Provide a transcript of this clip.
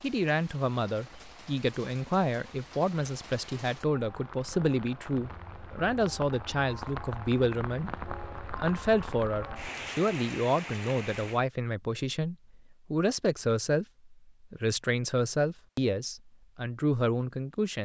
Kitty ran to her mother, eager to inquire if what Mrs. Presty had told her could possibly be true. Randal saw the child's look of bewilderment and felt for her. "Surely you ought to know that a wife in my position, who respects herself, restrains herself," yes, and drew her own conclusions.